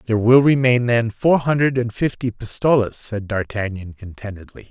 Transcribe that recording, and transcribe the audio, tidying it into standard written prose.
"There will remain then 450 pistoles," said D'Artagnan contentedly.